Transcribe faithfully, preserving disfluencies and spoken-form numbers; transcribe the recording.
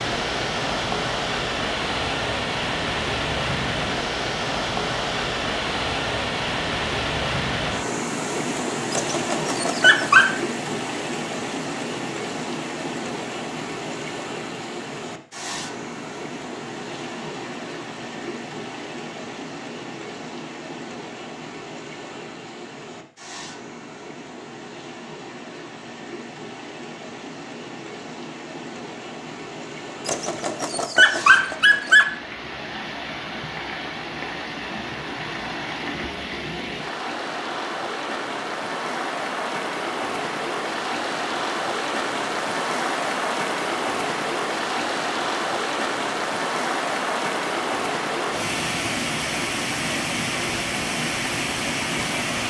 (no speech)